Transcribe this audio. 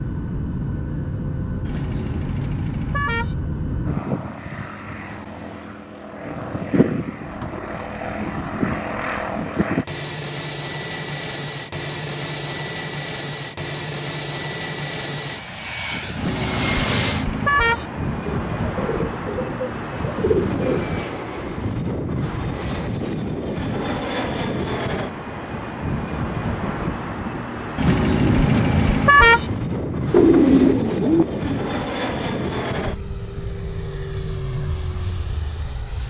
(no speech)